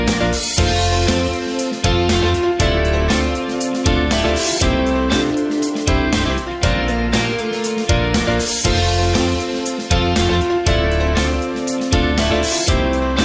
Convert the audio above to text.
(no speech)